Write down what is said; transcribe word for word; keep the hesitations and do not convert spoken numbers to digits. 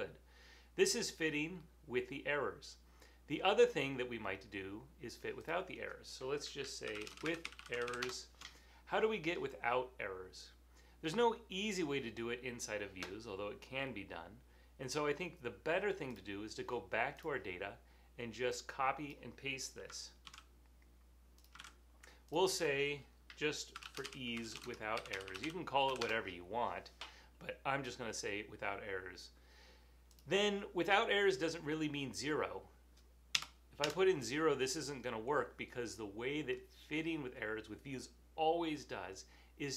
This is fitting with the errors. The other thing that we might do is fit without the errors. So let's just say with errors. How do we get without errors? There's no easy way to do it inside of views, although it can be done. And so I think the better thing to do is to go back to our data and just copy and paste this. We'll say, just for ease, without errors. You can call it whatever you want, but I'm just going to say without errors. Then without errors doesn't really mean zero. If I put in zero, this isn't going to work, because the way that fitting with errors with views always does is